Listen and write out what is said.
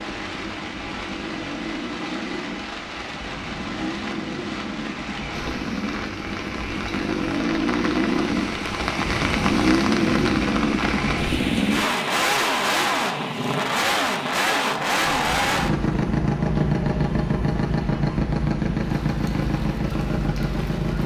(no speech)